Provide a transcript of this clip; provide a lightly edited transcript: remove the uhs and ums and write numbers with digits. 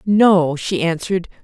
"No," she answered,